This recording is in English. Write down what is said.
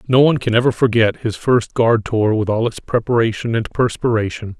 No one can ever forget his first guard tour with all its preparation and perspiration.